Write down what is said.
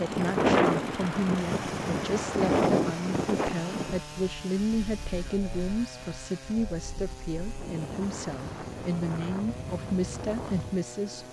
had not come from him yet, had just left the Army Hotel, at which Linley had taken rooms for Sydney Westerfield and himself, in the name of Mr. and Mrs.